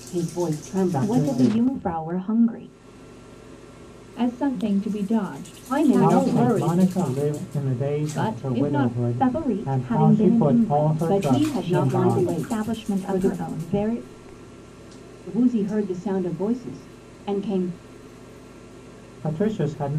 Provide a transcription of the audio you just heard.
His voice trembled. Whether the Jungfrau were hungry. As something to be dodged. I knew no worries. Monica lived in the days of her widowhood, and how she put all her trust in God. An establishment of her own. Woozy heard the sound of voices and came. Patricius had